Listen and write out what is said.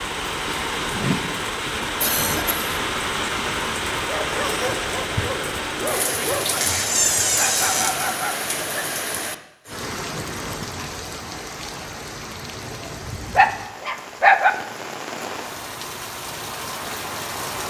(no speech)